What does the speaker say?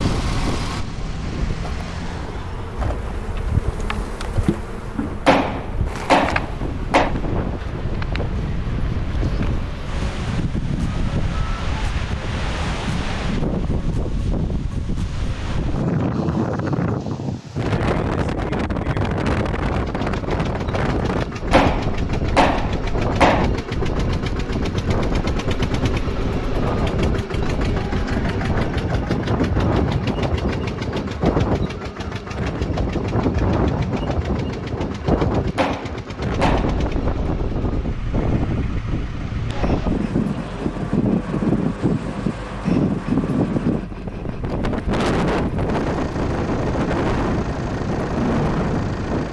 (no speech)